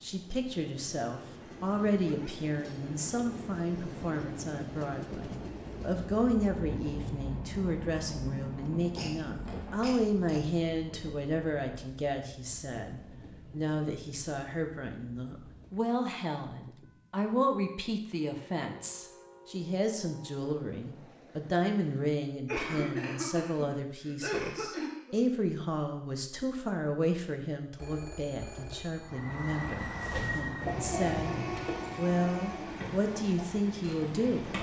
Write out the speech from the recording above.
She pictured herself already appearing in some fine performance on Broadway, of going every evening to her dressing room and making up. "I'll lay my hand to whatever I can get," he said, now that he saw her brighten up. "Well, Helen, I won't repeat the offense." She had some jewelry, a diamond ring and pin and several other pieces. Avery Hall was too far away for him to look back and sharply remember him, and said, "Well, what do you think he will do?"